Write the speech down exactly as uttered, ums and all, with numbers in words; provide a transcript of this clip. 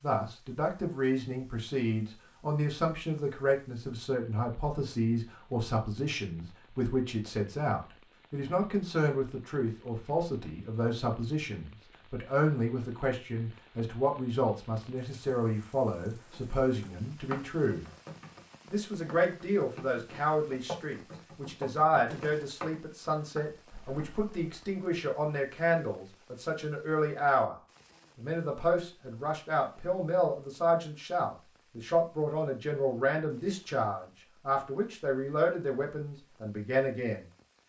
Thus, deductive reasoning proceeds on the assumption of the correctness of certain hypotheses or suppositions with which it sets out. It is not concerned with the truth or falsity of those suppositions, but only with the question as to what results must necessarily follow supposing them to be true. This was a great deal for those cowardly streets which desire to go to sleep at sunset, and which put the extinguisher on their candles at such an early hour. The men of the post had rushed out pell-mell at the sergeant's shout. The shot brought on a general random discharge, after which they reloaded their weapons and began again.